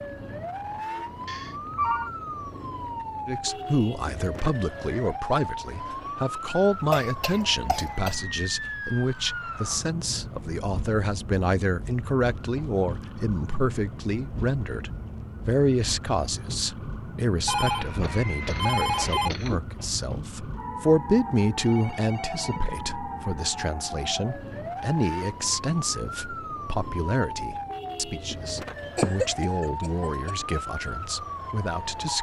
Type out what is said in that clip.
Who, either publicly or privately, have called my attention to passages in which the sense of the author has been either incorrectly or imperfectly rendered. Various causes, irrespective of any demerits of the work itself, forbid me to anticipate for this translation any extensive popularity speeches in which the old warriors give utterance without discussion.